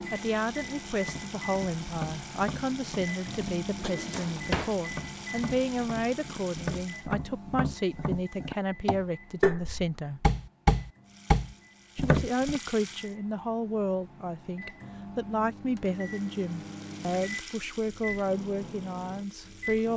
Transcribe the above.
At the ardent request of the whole empire, I condescended to be the President of the Court, and being arrayed accordingly, I took my seat beneath a canopy erected in the centre. She was the only creature in the whole world, I think, that liked me better than Jim. Ragged, bushwork or road work in irons, free or